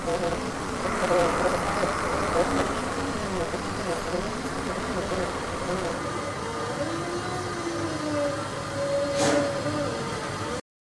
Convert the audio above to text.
(no speech)